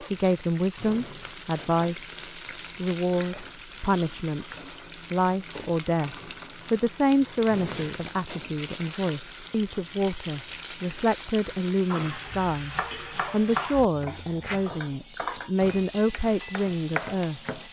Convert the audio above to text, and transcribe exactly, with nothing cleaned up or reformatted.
He gave them wisdom, advice, reward, punishment, life or death, with the same serenity of attitude and voice. Feet of water reflected a luminous sky, and the shores enclosing it made an opaque ring of earth.